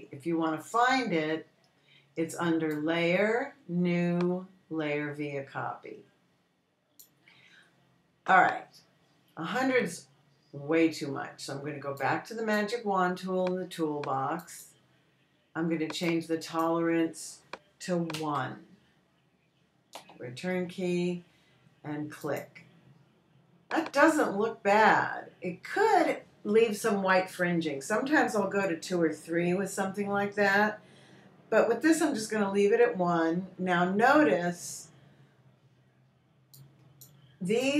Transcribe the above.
If you want to find it, it's under Layer, New, Layer via Copy. All right, 100's way too much, so I'm going to go back to the Magic Wand tool in the toolbox. I'm going to change the tolerance to 1. Return key and click. That doesn't look bad. It could leave some white fringing. Sometimes I'll go to 2 or 3 with something like that. But with this, I'm just going to leave it at 1. Now notice these